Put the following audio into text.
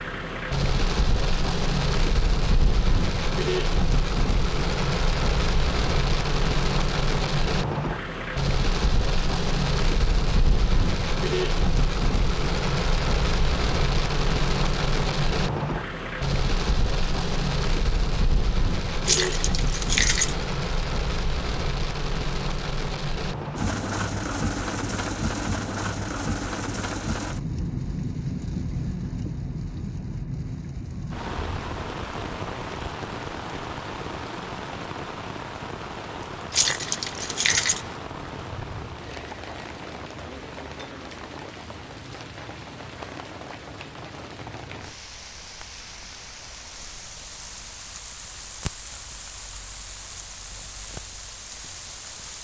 (no speech)